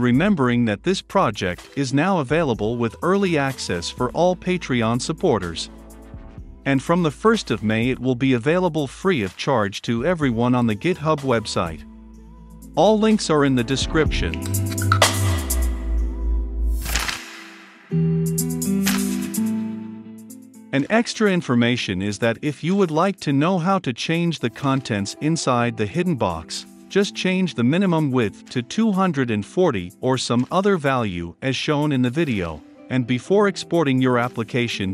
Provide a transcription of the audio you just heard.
remembering that this project is now available with early access for all Patreon supporters. And from the 1st of May it will be available free of charge to everyone on the GitHub website. All links are in the description. An extra information is that if you would like to know how to change the contents inside the hidden box, just change the minimum width to 240 or some other value as shown in the video, and before exporting your application